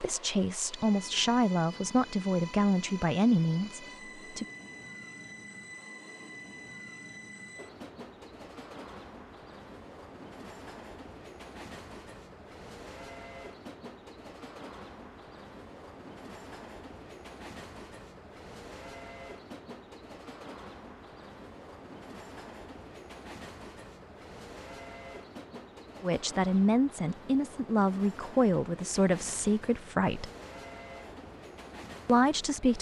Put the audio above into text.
This chaste, almost shy love was not devoid of gallantry by any means. Which that immense and innocent love recoiled with a sort of sacred fright. Obliged to speak